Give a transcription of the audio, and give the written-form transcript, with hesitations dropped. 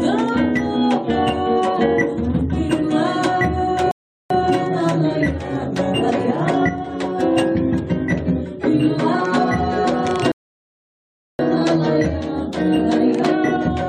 (no speech)